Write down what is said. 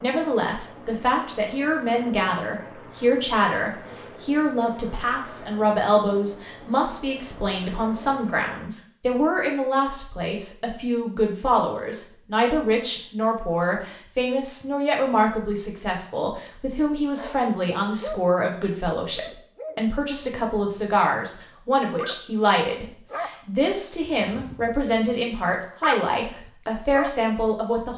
Nevertheless, the fact that here men gather, here chatter, here love to pass and rub elbows, must be explained upon some grounds. There were in the last place a few good followers, neither rich nor poor, famous nor yet remarkably successful, with whom he was friendly on the score of good fellowship, and purchased a couple of cigars, one of which he lighted. This, to him, represented in part high life, a fair sample of what the